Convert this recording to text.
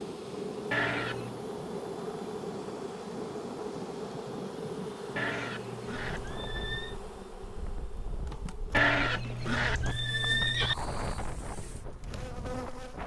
(no speech)